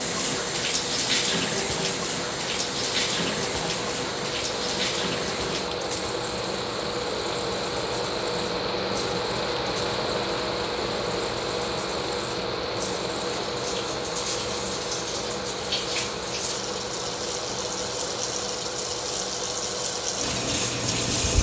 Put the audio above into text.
(no speech)